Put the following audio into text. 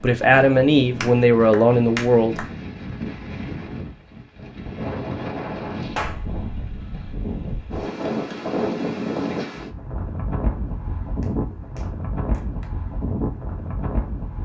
But if Adam and Eve, when they were alone in the world,